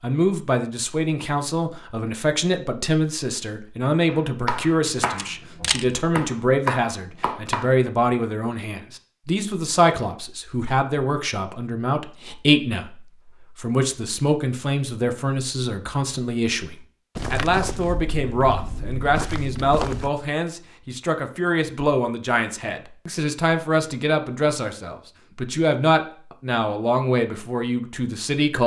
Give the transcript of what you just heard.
Unmoved by the dissuading counsel of an affectionate but timid sister, and unable to procure assistance, she determined to brave the hazard, and to bury the body with her own hands. These were the Cyclopses, who had their workshop under Mount Aetna, from which the smoke and flames of their furnaces are constantly issuing. At last Thor became wroth, and grasping his mallet with both hands, he struck a furious blow on the giant's head. It is time for us to get up and dress ourselves, but you have not now a long way before you to the city called